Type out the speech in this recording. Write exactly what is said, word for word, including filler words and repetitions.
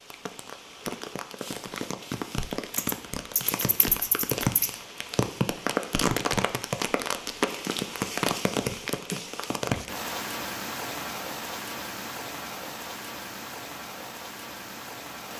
(no speech)